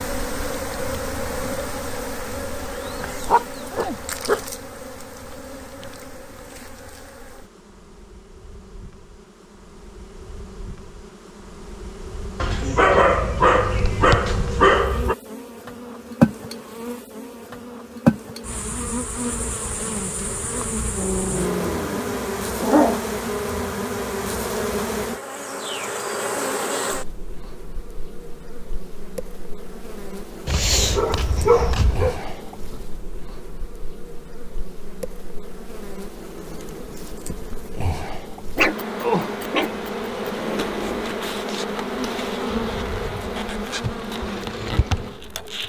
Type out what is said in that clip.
(no speech)